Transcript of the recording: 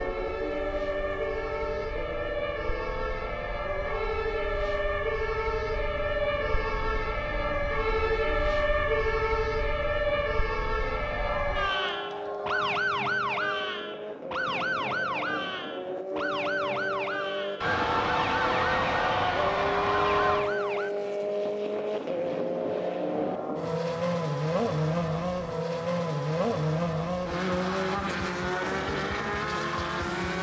(no speech)